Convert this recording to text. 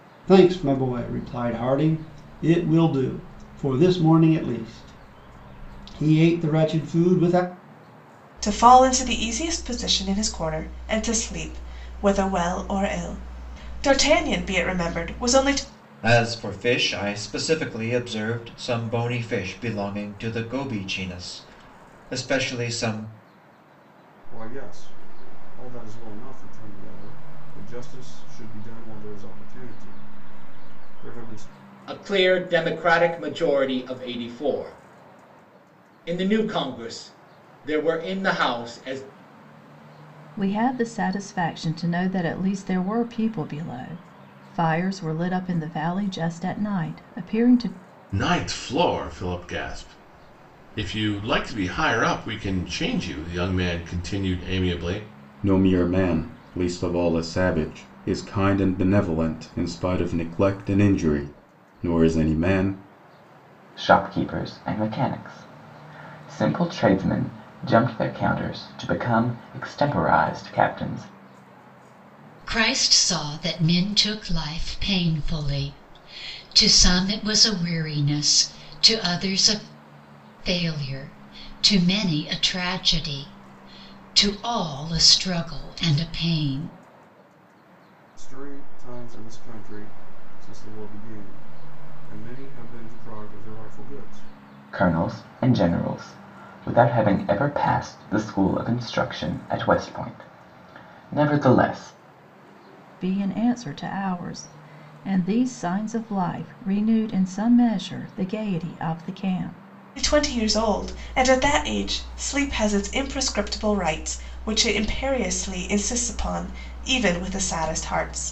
"Thanks, my boy," replied Harding. "It will do, for this morning at least." He ate the wretched food without to fall into the easiest position in his corner, and to sleep, whether well or ill. D'Artagnan, be it remembered, was only As for fish, I specifically observed some bony fish belonging to the goby genus, especially some... Why, yes, all that is well enough, returned the other, but justice should be done while there is opportunity. There have been a clear Democratic majority of 84. In the new Congress, there were in the House as... We have the satisfaction to know that at least there were people below. Fires were lit up in the valley just at night, appearing to... 9th floor, Philip gasped. If you'd like to be higher up, we can change you, the young man continued amiably. No mere man, least of all a savage, is kind and benevolent in spite of neglect and injury, nor is any man. Shopkeepers and mechanics. Simple tradesmen jumped their counters to become extemporized captains. Christ saw that men took life painfully. To some it was a weariness, to others a failure, to many a tragedy, to all a struggle and a pain. Stirring times in this country since the war began, and many have been deprived of their rightful goods. Colonels and generals, without having ever passed the school of instruction at West Point. Nevertheless, be an answer to ours, and these signs of life renewed in some measure the gaiety of the camp. 20 years old, and at that age sleep has its imprescriptible rights, which it imperiously insists upon, even with the saddest hearts.